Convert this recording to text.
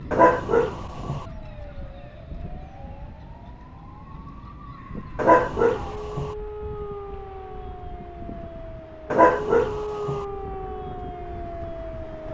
(no speech)